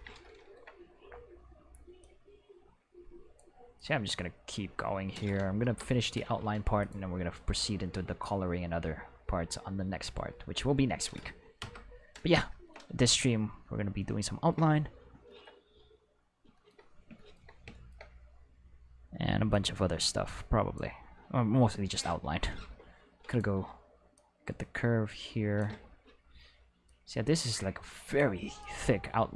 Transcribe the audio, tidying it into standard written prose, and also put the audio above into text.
So I'm just gonna keep going here. I'm gonna finish the outline part, and then we're gonna proceed into the coloring and other parts on the next part, which will be next week. But yeah, this stream we're gonna be doing some outline and a bunch of other stuff, probably, or mostly just outline. Gonna go get the curve here. So yeah, this is like a very thick outline.